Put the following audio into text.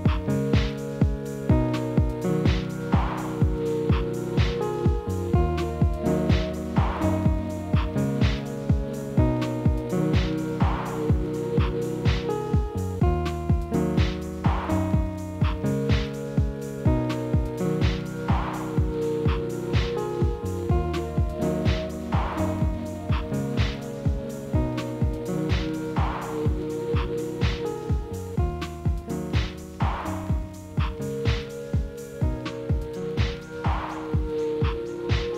(no speech)